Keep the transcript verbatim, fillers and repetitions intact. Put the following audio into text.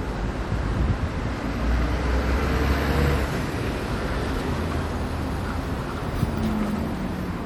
(no speech)